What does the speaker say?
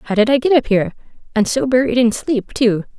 How did I get up here? And so buried in sleep, too.